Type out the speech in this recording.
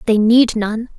They need none.